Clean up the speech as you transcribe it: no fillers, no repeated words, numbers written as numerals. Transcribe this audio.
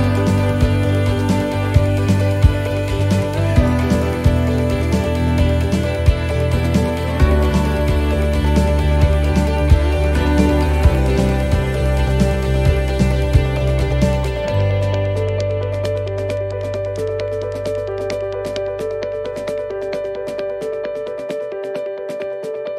(no speech)